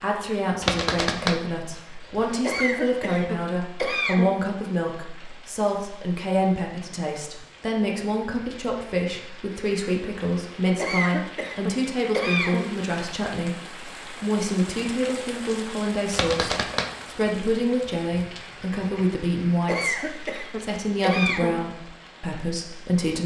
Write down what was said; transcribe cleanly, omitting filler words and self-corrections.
Add 3 ounces of grated coconut, 1 teaspoonful of curry powder and 1 cup of milk, salt and cayenne pepper to taste. Then mix 1 cup of chopped fish with 3 sweet pickles, minced fine, and 2 tablespoonfuls of Madras chutney. Moisten with 2 tablespoonfuls of hollandaise sauce. Spread the pudding with jelly and cover with the beaten whites. Set in the oven to brown. Peppers and 2 tomatoes.